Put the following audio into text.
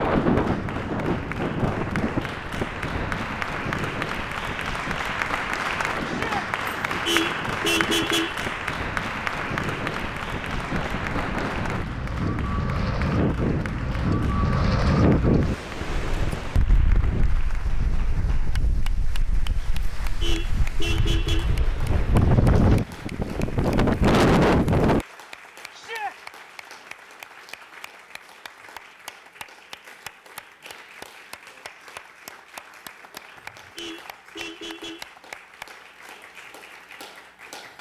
(no speech)